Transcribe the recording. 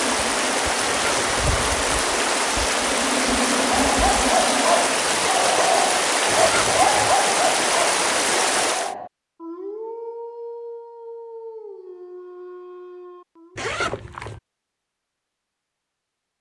(no speech)